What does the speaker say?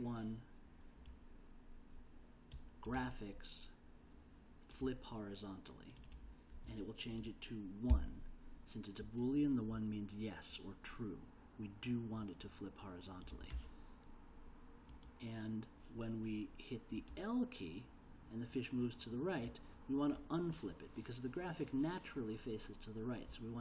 1 graphics flip horizontally, and it will change it to 1. Since it's a Boolean, the 1 means yes or true. We do want it to flip horizontally. And when we hit the L key and the fish moves to the right, we want to unflip it because the graphic naturally faces to the right, so we want